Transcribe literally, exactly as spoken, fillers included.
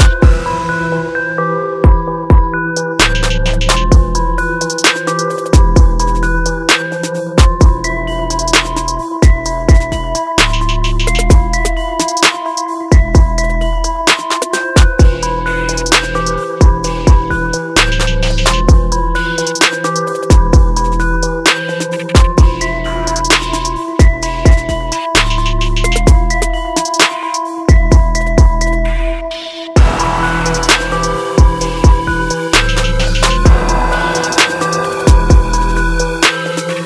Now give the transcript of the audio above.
(no speech)